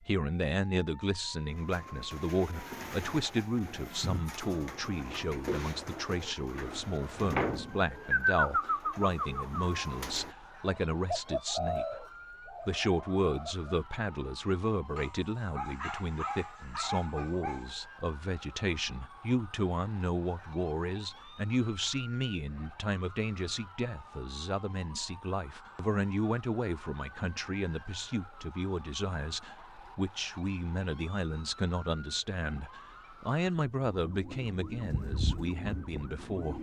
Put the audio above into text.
Here and there, near the glistening blackness of the water, a twisted root of some tall tree showed amongst the tracery of small ferns, black and dull, writhing and motionless, like an arrested snake. The short words of the paddlers reverberated loudly between the thick and somber walls of vegetation. You, Tuan, know what war is, and you have seen me in time of danger seek death as other men seek life. And you went away from my country in the pursuit of your desires, which we men of the islands cannot understand. I and my brother became again as we had been before.